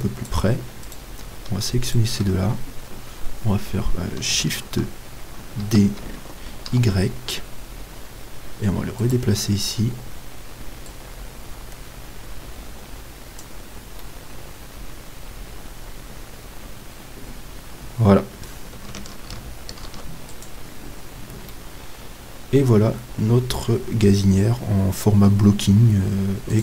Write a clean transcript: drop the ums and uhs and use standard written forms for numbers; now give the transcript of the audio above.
peu plus près. On va sélectionner ces deux-là. On va faire Shift D, Y. Et on va les redéplacer ici. Voilà. Et voilà notre gazinière en format blocking